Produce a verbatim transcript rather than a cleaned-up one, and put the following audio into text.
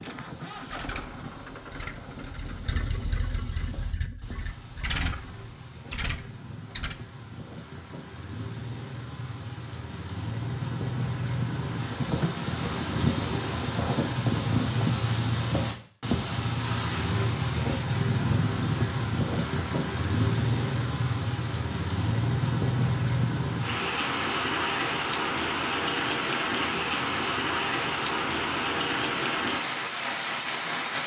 (no speech)